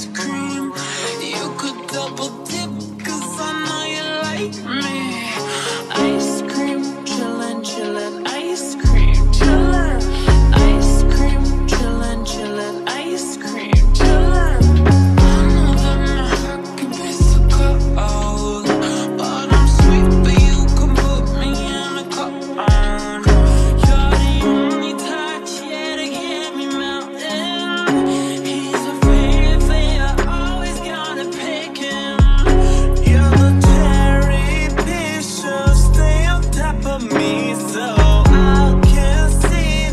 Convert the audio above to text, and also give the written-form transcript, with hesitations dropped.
cream. You could double dip, cause I know you like me. Ice cream, chillin', chillin', ice cream, chillin'. Ice cream, chillin', chillin', ice cream, chillin'. I know that my heart can be so cold, but I'm sweet, but you can put me in a cone. You're the only touch, yeah, to get me melting. He's a favorite, always gonna pick him. You're the cherry piece, stay on top of me, so